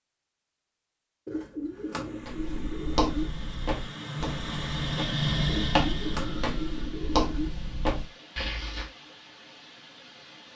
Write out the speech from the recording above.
(no speech)